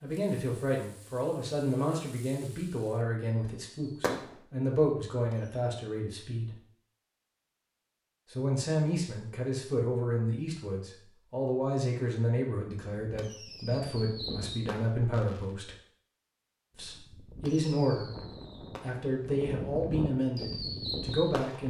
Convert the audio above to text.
I began to feel frightened, for all of a sudden the monster began to beat the water again with its flukes, and the boat was going at a faster rate of speed. So when Sam Eastman cut his foot over in the East Woods, all the wiseacres in the neighborhood declared that that foot must be done up in Powder Post. It is in order, after they have all been amended, to go back and